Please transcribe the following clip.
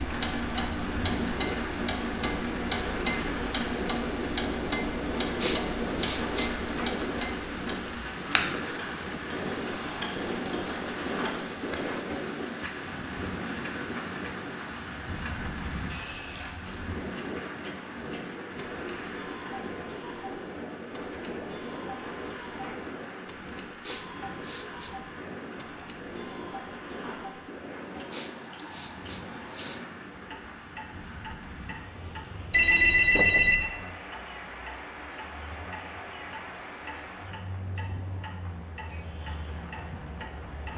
(no speech)